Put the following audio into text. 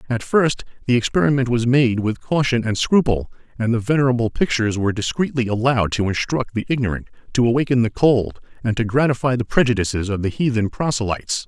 At first, the experiment was made with caution and scruple, and the venerable pictures were discreetly allowed to instruct the ignorant, to awaken the cold, and to gratify the prejudices of the heathen proselytes.